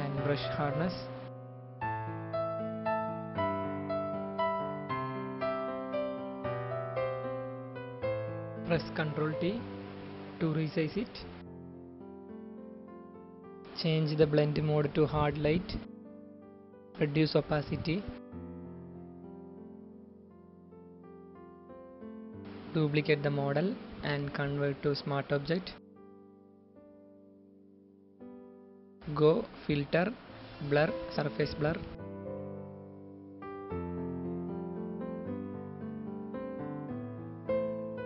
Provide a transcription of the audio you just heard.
and brush hardness. Press Ctrl T to resize it. Change the blend mode to hard light. Reduce opacity. Duplicate the model and convert to smart object. Go filter, blur, surface blur.